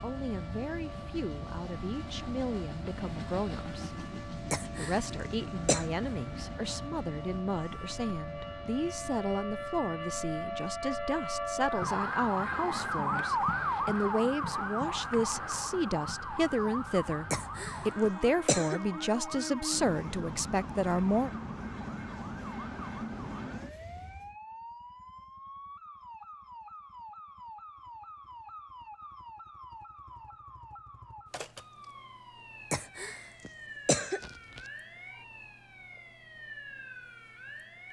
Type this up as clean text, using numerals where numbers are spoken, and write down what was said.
Only a very few out of each million become grown-ups. The rest are eaten by enemies or smothered in mud or sand. These settle on the floor of the sea just as dust settles on our house floors, and the waves wash this sea dust hither and thither. It would therefore be just as absurd to expect that our more